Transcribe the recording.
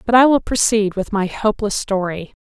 But I will proceed with my hopeless story.